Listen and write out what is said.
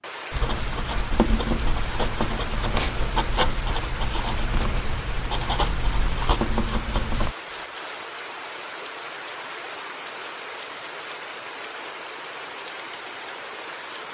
(no speech)